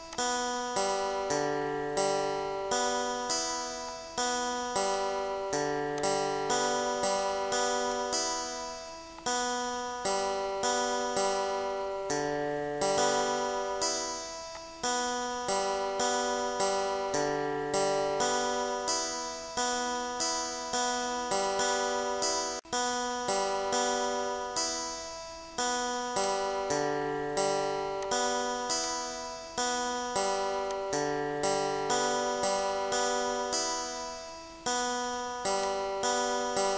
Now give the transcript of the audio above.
(no speech)